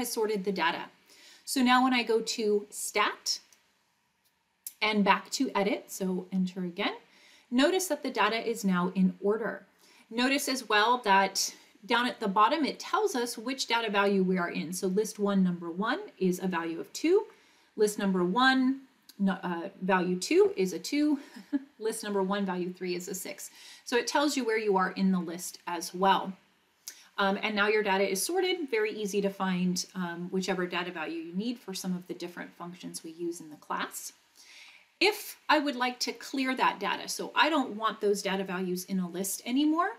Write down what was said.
I sorted the data. So now when I go to Stat and back to Edit, so enter again, notice that the data is now in order. Notice as well that down at the bottom, it tells us which data value we are in. So list 1, number 1 is a value of 2. List number 1, value 2 is a 2. List number 1, value 3 is a 6. So it tells you where you are in the list as well. And now your data is sorted, very easy to find whichever data value you need for some of the different functions we use in the class. If I would like to clear that data, so I don't want those data values in a list anymore,